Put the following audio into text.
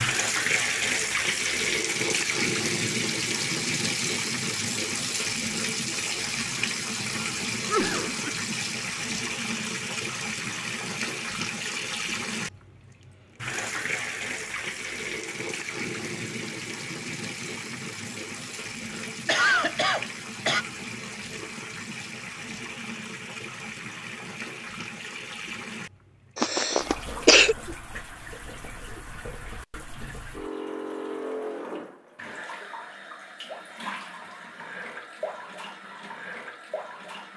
(no speech)